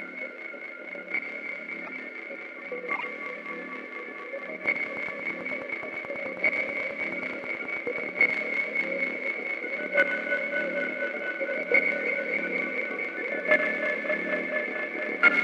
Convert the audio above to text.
(no speech)